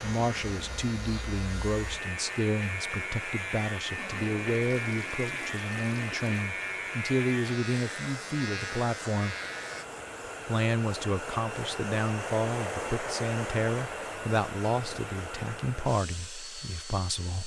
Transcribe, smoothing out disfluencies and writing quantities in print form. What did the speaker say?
Marshall is too deeply engrossed in steering his protected battleship to be aware of the approach of the morning train until he was within a few feet of the platform. The plan was to accomplish the downfall of the Quicksand Terror without loss to the attacking party, if possible.